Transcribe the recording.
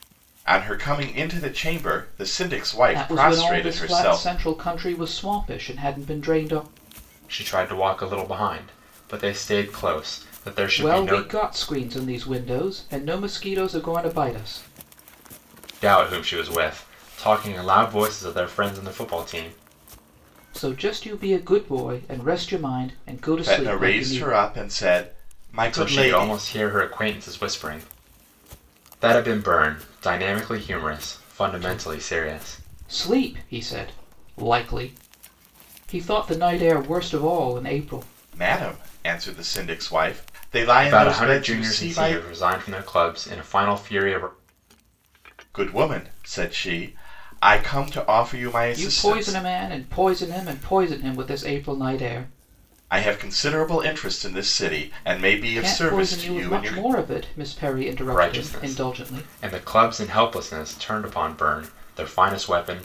On her coming into the chamber, the Syndic's wife prostrated herself. That was when all this flat central country was swampish and hadn't been drained up. She tried to walk a little behind, but they stayed close, that there should be no... Well, we got screens in these windows, and no mosquitoes are going to bite us. Doubt whom she was with, talking in loud voices of their friends in the football team. So just you be a good boy, and rest your mind, and go to sleep. Vecna raised her up and said, "My good lady." So she could almost hear her acquaintances whispering. That had been Byrne, dynamically humorous, fundamentally serious. "Sleep," he said. "Likely." He thought the night air worst of all in April. "Madam," answered the Syndic's wife, "they lie in those beds. About 100 juniors and seniors resigned from their clubs in a final fury of... Good woman," said she, "I come to offer you my assistance." "You poison a man, and poison him, and poison him with this April night air." "I have considerable interest in this city, and may be of service to you and your..." "Much more of it," Miss Perry interrupted him indulgently. And the clubs in helplessness turned upon Byrne, their finest weapon,